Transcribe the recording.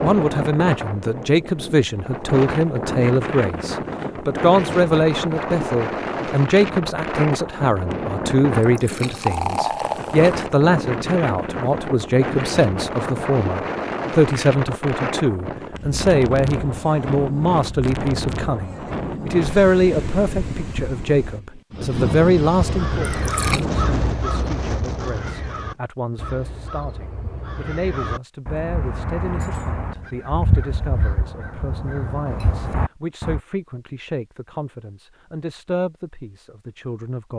One would have imagined that Jacob's vision had told him a tale of grace, but God's revelation at Bethel and Jacob's actings at Haran are two very different things. Yet the latter tear out what was Jacob's sense of the former, 37-42, and say where he can find a more masterly piece of cunning. It is verily a perfect picture of Jacob, as of the very last importance of this feature of grace at one's first starting. It enables us to bear with steadiness of heart the after-discoveries of personal violence, which so frequently shake the confidence and disturb the peace of the children of God.